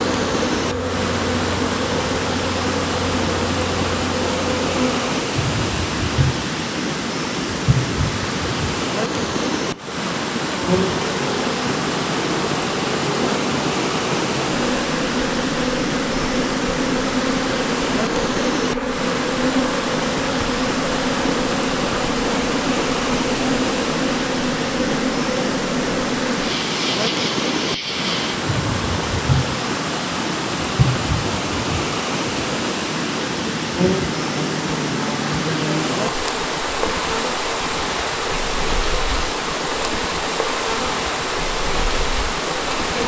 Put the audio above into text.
(no speech)